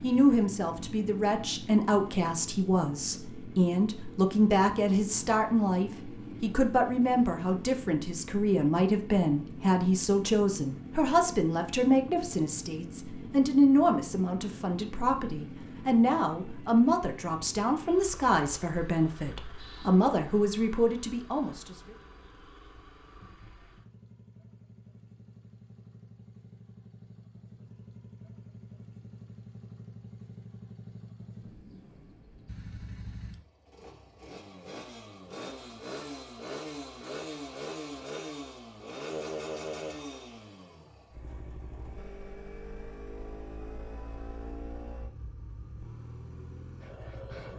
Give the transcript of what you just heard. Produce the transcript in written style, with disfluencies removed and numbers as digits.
He knew himself to be the wretch and outcast he was, and, looking back at his start in life, he could but remember how different his career might have been had he so chosen. Her husband left her magnificent estates and an enormous amount of funded property, and now a mother drops down from the skies for her benefit, a mother who is reported to be almost as rich.